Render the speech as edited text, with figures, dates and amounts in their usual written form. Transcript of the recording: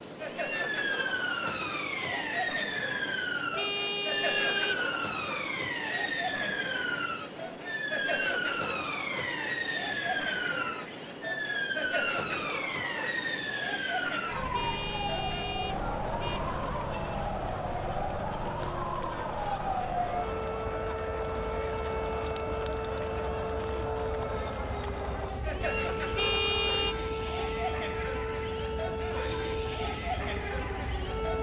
(no speech)